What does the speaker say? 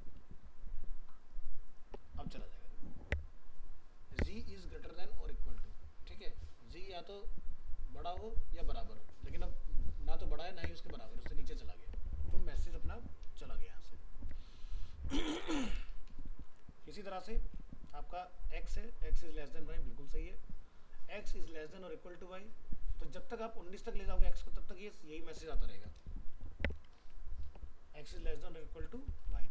अब चला जाएगा z इज ग्रेटर देन और इक्वल टू, ठीक है, z या तो बड़ा हो या बराबर हो, लेकिन अब ना तो बड़ा है ना ही उसके बराबर, उससे नीचे चला गया तो मैसेज अपना चला गया यहाँ से। इसी तरह से आपका x है, x is less than y, बिल्कुल सही है, x इज लेस देन और इक्वल टू y, तो जब तक आप 19 तक ले जाओगे x को तब तक ये यही मैसेज आता रहेगा, x इज लेस देन और इक्वल टू y।